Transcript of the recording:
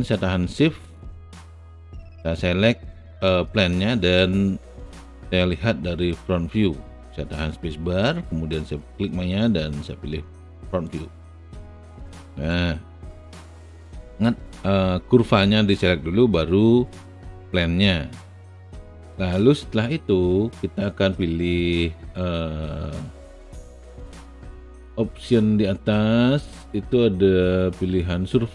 Saya tahan shift, saya select plan-nya dan saya lihat dari front view. Saya tahan spacebar, kemudian saya klik mainnya dan saya pilih front view. Nah, ingat kurvanya di select dulu baru plan-nya. Lalu setelah itu kita akan pilih option di atas, itu ada pilihan survei.